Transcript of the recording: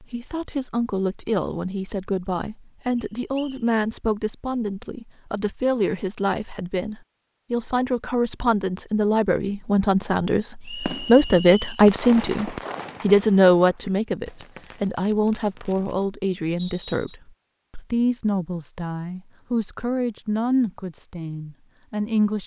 He thought his uncle looked ill when he said good bye, and the old man spoke despondently of the failure his life had been. "You'll find your correspondence in the library," went on Saunders. "Most of it I've seen to. He doesn't know what to make of it, and I won't have poor old Adrian disturbed." These nobles die, whose courage none could stain. An English